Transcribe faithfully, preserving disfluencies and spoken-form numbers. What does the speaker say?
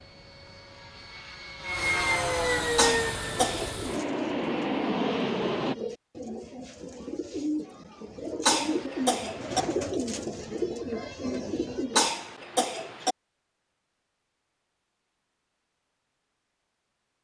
(no speech)